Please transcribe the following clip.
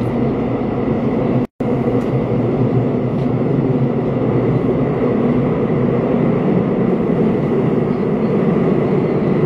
(no speech)